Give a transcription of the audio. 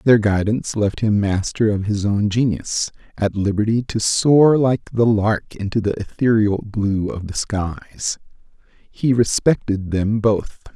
Their guidance left him master of his own genius, at liberty to soar like the lark into the ethereal blue of the skies. He respected them both,